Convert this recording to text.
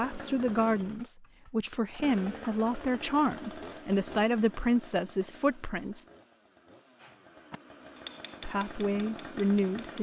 pass through the gardens, which for him had lost their charm, and the sight of the princess's footprints pathway renewed